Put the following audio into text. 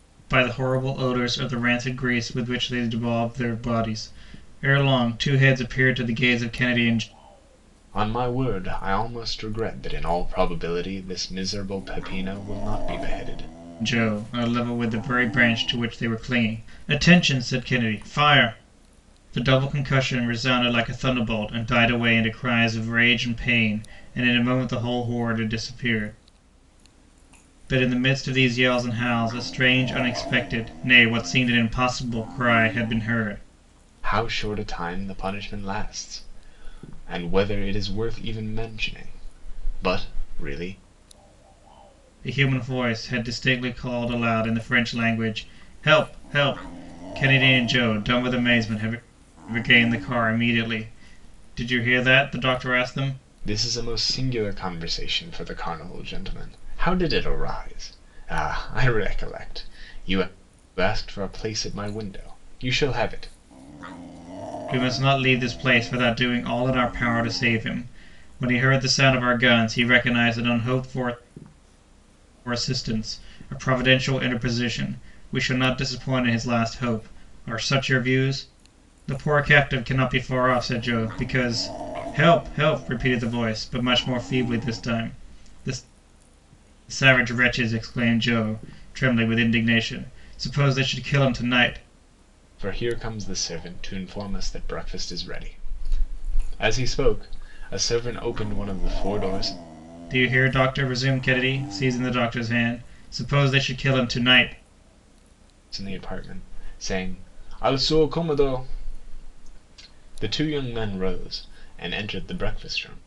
by the horrible odors of the rancid grease with which they bedaubed their bodies. Ere long, two heads appeared to the gaze of Kennedy and... On my word, I almost regret that in all probability this miserable Peppino will not be beheaded. Joe, on a level with the very branch to which they were clinging. "Attention!" said Kennedy. "Fire!" The double concussion resounded like a thunderbolt and died away into cries of rage and pain, and in a moment the whole horde had disappeared. But in the midst of these yells and howls, a strange, unexpected, nay, what seemed an impossible cry had been heard. How short a time the punishment lasts, and whether it is worth even mentioning. But, really... A human voice had distinctly called aloud in the French language, "Help! Help!" Kennedy and Joe, dumb with amazement, had regained the car immediately. "Did you hear that?" the doctor asked them. "This is a most singular conversation for the carnival, gentlemen. How did it arise? Ah, I recollect. You asked for a place at my window. You shall have it." "We must not leave this place without doing all in our power to save him. When he heard the sound of our guns, he recognized an unhoped-for assistance, a providential interposition. We shall not disappoint in his last hope. Are such your views?" "The poor captive cannot be far off," said Joe, "because—" "Help! Help!" repeated the voice, but much more feebly this time. "The savage wretches!" exclaimed Joe, trembling with indignation. "Suppose they should kill him tonight!" For here comes the servant to inform us that breakfast is ready. As he spoke, a servant opened one of the 4 doors. "Do you hear, Doctor?" resumed Kennedy, seizing the doctor's hand. "Suppose they should kill him tonight!" In the apartment, saying, "Al suo comodo." The 2 young men rose and entered the breakfast room.